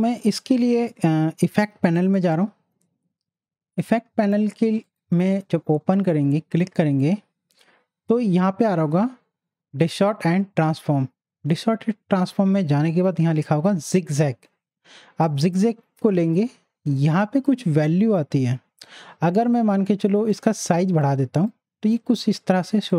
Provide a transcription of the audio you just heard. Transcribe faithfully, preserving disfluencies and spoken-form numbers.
मैं इसके लिए इफ़ेक्ट पैनल में जा रहा हूँ। इफ़ेक्ट पैनल के में जब ओपन करेंगे, क्लिक करेंगे तो यहाँ पे आ रहा होगा distort and transform. Distort and transform में जाने के बाद यहाँ लिखा होगा जिगजैग। आप जिगजैग को लेंगे, यहाँ पे कुछ वैल्यू आती है। अगर मैं मान के चलो इसका साइज बढ़ा देता हूँ तो ये कुछ इस तरह से शो